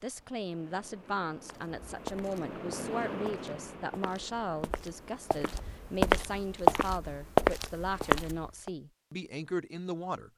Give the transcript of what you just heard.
This claim, thus advanced and at such a moment, was so outrageous that Marshal, disgusted, made a sign to his father, which the latter did not see. Be anchored in the water,